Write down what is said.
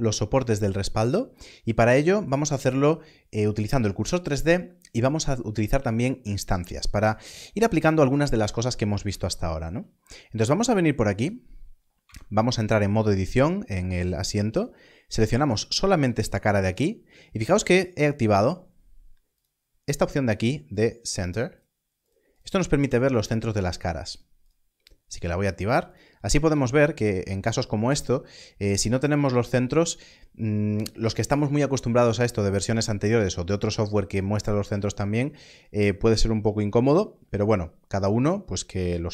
los soportes del respaldo, y para ello vamos a hacerlo utilizando el cursor 3D y vamos a utilizar también instancias para ir aplicando algunas de las cosas que hemos visto hasta ahora, ¿no? Entonces vamos a venir por aquí, vamos a entrar en modo edición en el asiento, seleccionamos solamente esta cara de aquí y fijaos que he activado esta opción de aquí de Center. Esto nos permite ver los centros de las caras. Así que la voy a activar. Así podemos ver que en casos como esto, si no tenemos los centros, los que estamos muy acostumbrados a esto de versiones anteriores o de otro software que muestra los centros también, puede ser un poco incómodo, pero bueno, cada uno pues que los